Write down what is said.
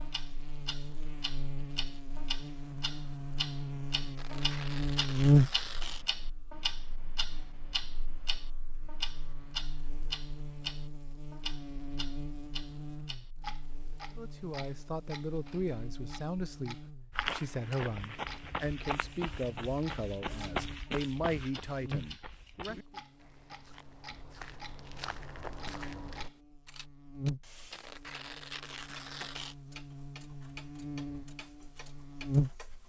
Little Two Eyes thought that Little Three Eyes was sound asleep. She said her rhyme. And can speak of Longfellow as a mighty Titan.